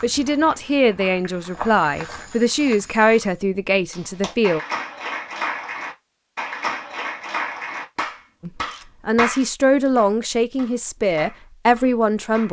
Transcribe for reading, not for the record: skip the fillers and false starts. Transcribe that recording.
but she did not hear the angel's reply, for the shoes carried her through the gate into the field. And as he strode along, shaking his spear, everyone trembled.